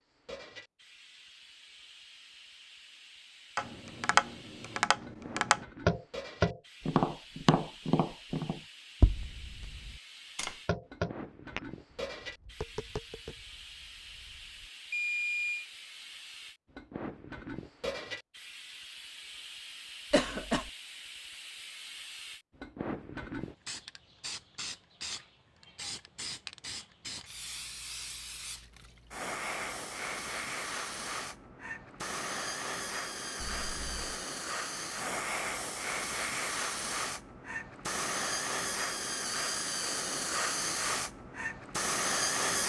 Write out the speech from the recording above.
(no speech)